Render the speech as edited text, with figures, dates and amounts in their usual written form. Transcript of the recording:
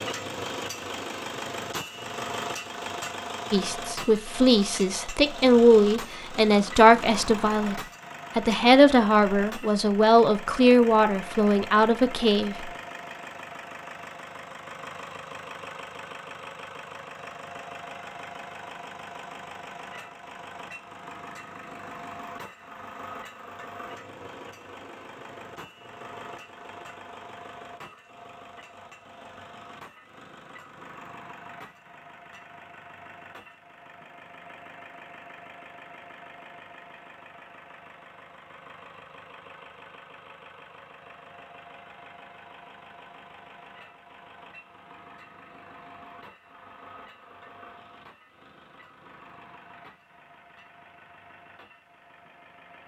Beasts with fleeces thick and woolly and as dark as the violet. At the head of the harbor was a well of clear water flowing out of a cave.